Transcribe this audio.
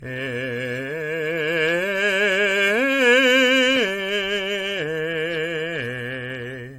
(no speech)